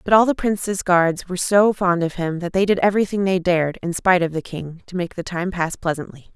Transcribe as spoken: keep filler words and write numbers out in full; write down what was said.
But all the prince's guards were so fond of him that they did everything they dared, in spite of the king, to make the time pass pleasantly.